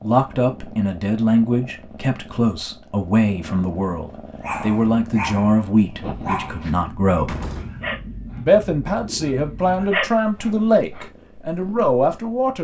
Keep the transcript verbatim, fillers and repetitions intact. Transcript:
Locked up in a dead language, kept close, away from the world. They were like the jar of wheat, which could not grow. Beth and Patsy have planned a tramp to the lake and a row after water